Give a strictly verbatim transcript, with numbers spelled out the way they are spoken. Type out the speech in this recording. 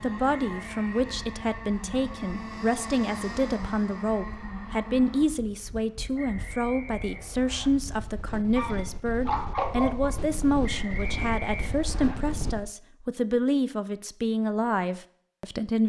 The body from which it had been taken, resting as it did upon the rope, had been easily swayed to and fro by the exertions of the carnivorous bird, and it was this motion which had at first impressed us with the belief of its being alive. And in